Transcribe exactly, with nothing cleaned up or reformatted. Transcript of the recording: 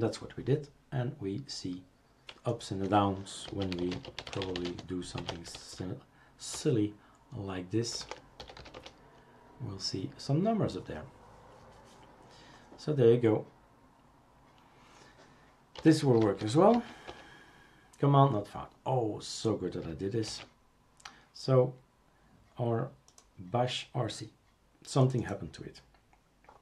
that's what we did, and we see ups and downs when we probably do something silly like this. We'll see some numbers up there. So there you go. This will work as well. Command not found. Oh, so good that I did this. So our bash R C, something happened to it.